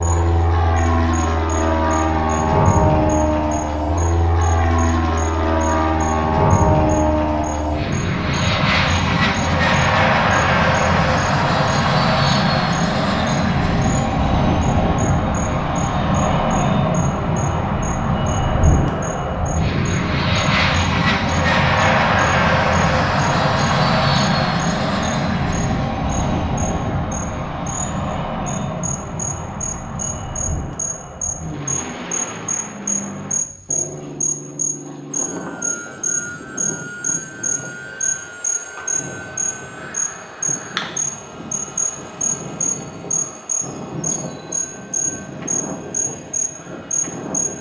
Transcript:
(no speech)